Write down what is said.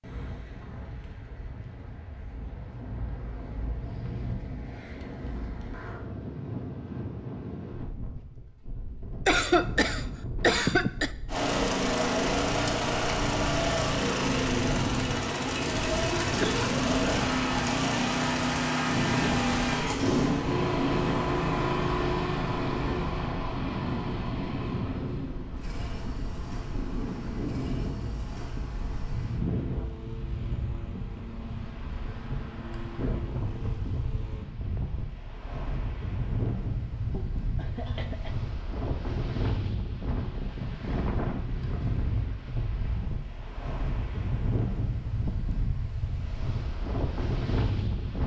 (no speech)